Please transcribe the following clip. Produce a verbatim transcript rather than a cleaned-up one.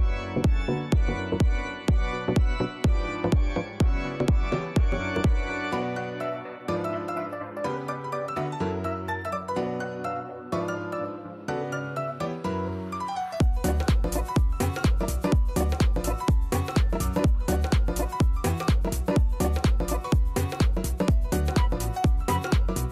(no speech)